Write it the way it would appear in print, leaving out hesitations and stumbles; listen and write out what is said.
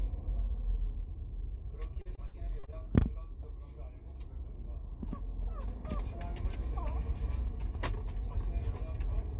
(no speech)